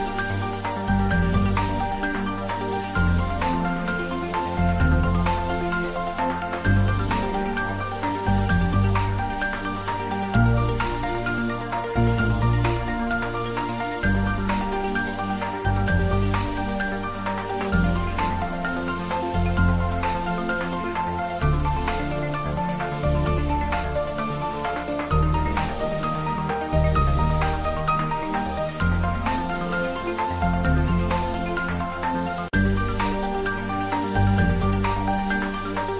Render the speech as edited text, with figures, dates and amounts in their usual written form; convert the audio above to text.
(no speech)